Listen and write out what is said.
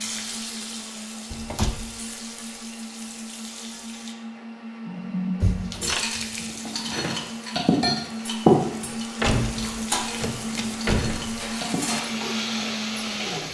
(no speech)